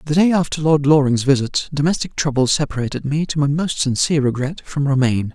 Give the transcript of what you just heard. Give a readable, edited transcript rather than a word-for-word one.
The day after Lord Loring's visit, domestic troubles separated me, to my most sincere regret, from Romain.